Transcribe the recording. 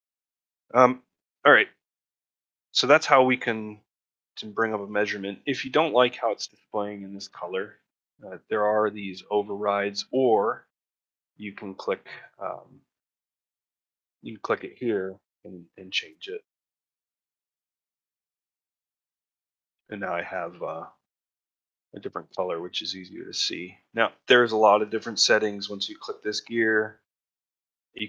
All right. So that's how we can bring up a measurement. If you don't like how it's displaying in this color, there are these overrides, or you can click it here and change it. And now I have a different color, which is easier to see. Now, there's a lot of different settings. Once you click this gear, you